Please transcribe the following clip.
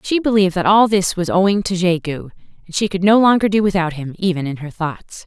She believed that all this was owing to Jae-gu, and she could no longer do without him, even in her thoughts.